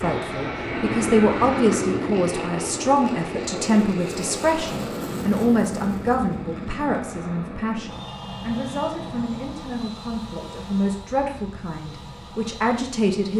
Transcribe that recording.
frightful because they were obviously caused by a strong effort to temper with discretion an almost ungovernable paroxysm of passion, and resulted from an internal conflict of the most dreadful kind, which agitated his